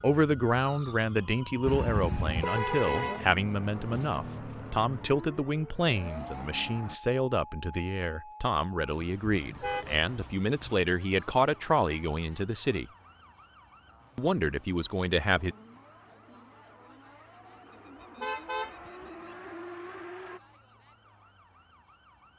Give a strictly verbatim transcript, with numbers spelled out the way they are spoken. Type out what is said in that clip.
Over the ground ran the dainty little aeroplane until, having momentum enough, Tom tilted the wing planes and the machine sailed up into the air. Tom readily agreed, and a few minutes later he had caught a trolley going into the city. He wondered if he was going to have his